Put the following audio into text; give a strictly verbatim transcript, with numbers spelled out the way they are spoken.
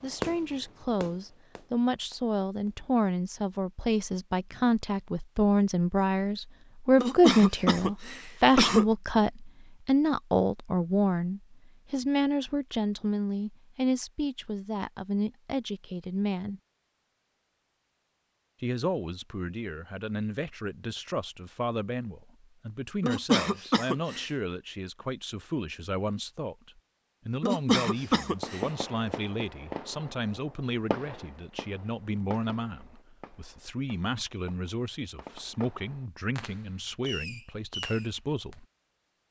The stranger's clothes, though much soiled and torn in several places by contact with thorns and briars, were of good material, fashionable cut, and not old or worn. His manners were gentlemanly, and his speech was that of an educated man. He has always, poor dear, had an inveterate distrust of Father Benwell, and between ourselves I am not sure that she is quite so foolish as I once thought. In the long dull evenings the once lively lady sometimes openly regretted that she had not been born a man, with the three masculine resources of smoking, drinking, and swearing placed at her disposal.